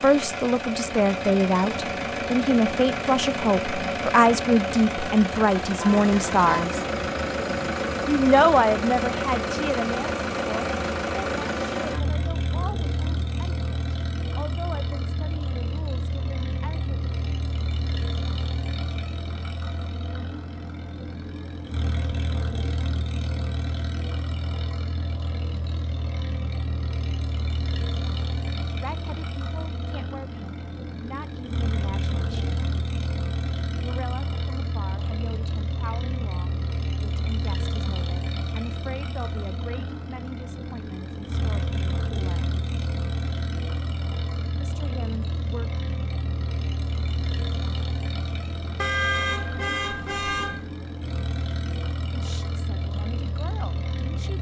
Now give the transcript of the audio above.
First the look of despair faded out, then came a faint flush of hope. Her eyes grew deep and bright as morning stars. You know I have never had tea at a mass before. Although I've been studying the rules governing etiquette. Red-headed people can't wear pink, not even in imagination. Marilla, from afar, had noted him prowling along, which and guessed his motive. I'm afraid there'll be a great many disappointments in store for me if we learn. Mr. Hammond,